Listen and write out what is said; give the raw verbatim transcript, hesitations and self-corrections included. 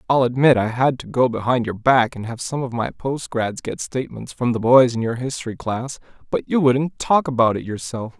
I'll admit I had to go behind your back and have some of my postgrads get statements from the boys in your history class, but you wouldn't talk about it yourself.